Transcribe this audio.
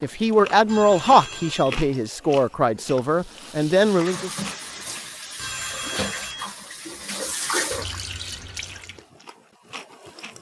"If he were Admiral Hawk, he shall pay his score," cried Silver, and then relinquished.